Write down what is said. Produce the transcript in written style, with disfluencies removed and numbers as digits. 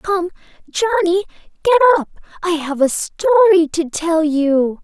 Come, Johnny, get up. I have a story to tell you.